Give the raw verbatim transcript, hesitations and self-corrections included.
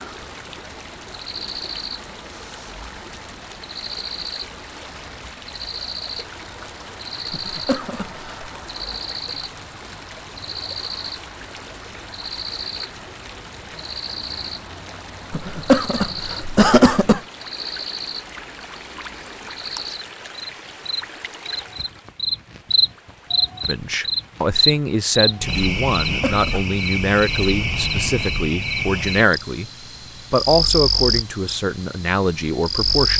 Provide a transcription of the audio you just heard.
A thing is said to be one not only numerically, specifically, or generically, but also according to a certain analogy or proportion.